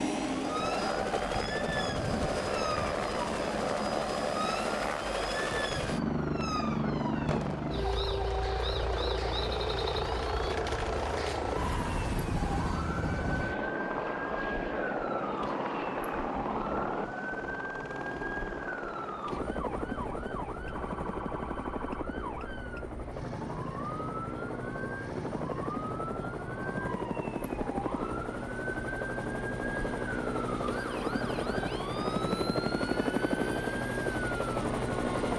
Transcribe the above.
(no speech)